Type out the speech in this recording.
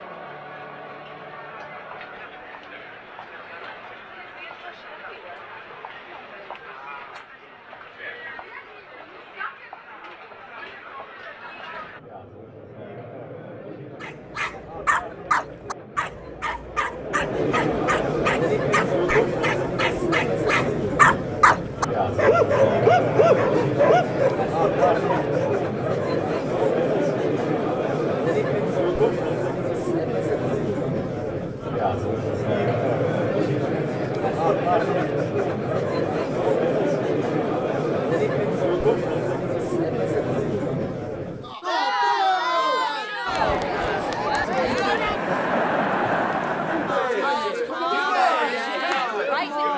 (no speech)